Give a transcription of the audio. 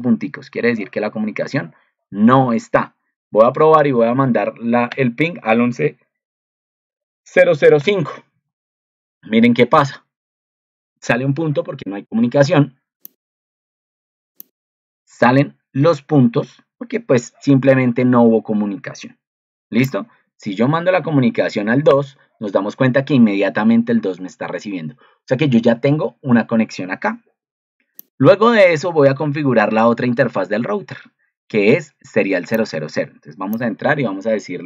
punticos. Quiere decir que la comunicación no está. Voy a probar y voy a mandar el ping al 11005. Miren qué pasa. Sale un punto porque no hay comunicación. Salen los puntos porque pues simplemente no hubo comunicación. ¿Listo? Si yo mando la comunicación al 2, nos damos cuenta que inmediatamente el 2 me está recibiendo. O sea que yo ya tengo una conexión acá. Luego de eso voy a configurar la otra interfaz del router, que es serial 000. Entonces vamos a entrar y vamos a decirle